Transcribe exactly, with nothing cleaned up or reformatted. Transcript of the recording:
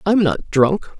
I'm not drunk.